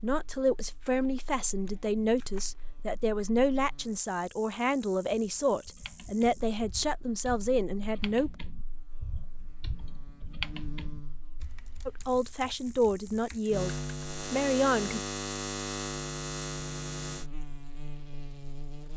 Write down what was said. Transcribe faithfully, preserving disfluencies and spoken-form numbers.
Not till it was firmly fastened did they notice that there was no latch inside or handle of any sort, and that they had shut themselves in and had no old-fashioned door did not yield. Marianne could